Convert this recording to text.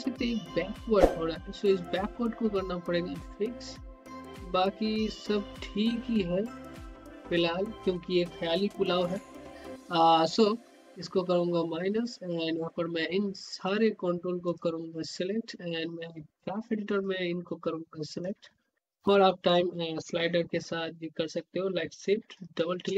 सकते हैं बैकवर्ड हो रहा है, सो इस बैकवर्ड को करना पड़ेगा फिक्स। बाकी सब ठीक ही है फिलहाल, क्योंकि ये ख्याली पुलाव है। सो इसको करूँगा माइनस एंड वहाँ पर मैं इन सारे कंट्रोल को करूँगा सिलेक्ट एंड मैं ग्राफ एडिटर में इनको करूँगा सिलेक्ट। और आप टाइम स्लाइडर के साथ भी कर सकते हो, लाइक शिफ्ट डबल क्लिक